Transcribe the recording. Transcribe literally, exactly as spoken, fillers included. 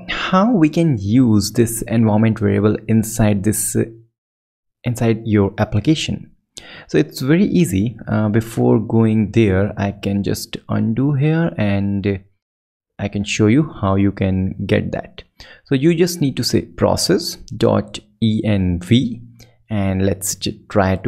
how we can use this environment variable inside this uh, inside your application. So it's very easy. Uh, before going there, I can just undo here and I can show you how you can get that. So you just need to say process dot env, and let's try to